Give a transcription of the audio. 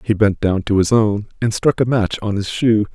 He bent down to his own and struck a match on his shoe